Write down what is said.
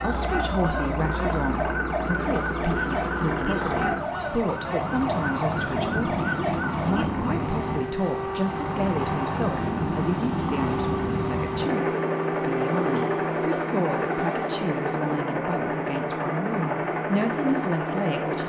Ostrich Horsey rattled on, and Chris, peeking out from the headway, thought that sometimes Ostrich Horsey might quite possibly talk just as gaily to himself as he did to the unresponsive Claggett Chew. Beyond, Chris saw that Claggett Chew was lying in bunk against one wall, nursing his left leg, which